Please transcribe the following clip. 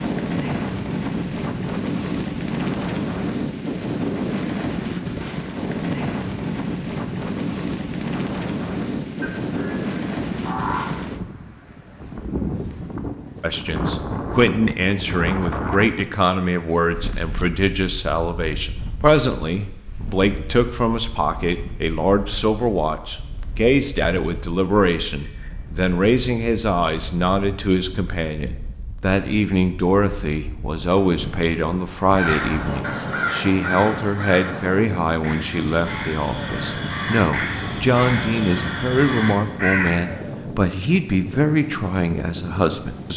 Questions. Quentin answering with great economy of words and prodigious salivation. Presently, Blake took from his pocket a large silver watch, gazed at it with deliberation, then raising his eyes nodded to his companion. That evening Dorothy was always paid on the Friday evening. She held her head very high when she left the office. No, John Dean is a very remarkable man, but he'd be very trying as a husband.